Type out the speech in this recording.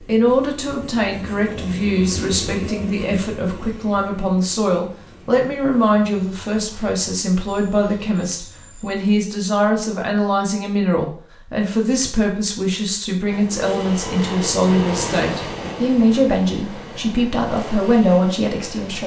In order to obtain correct views respecting the effort of quicklime upon the soil, let me remind you of the first process employed by the chemist when he is desirous of analysing a mineral, and for this purpose wishes to bring its elements into a soluble state. You Major Benji. She peeped out of her window when she had extinguished her